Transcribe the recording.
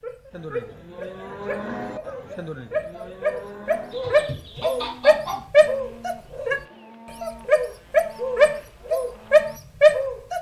(no speech)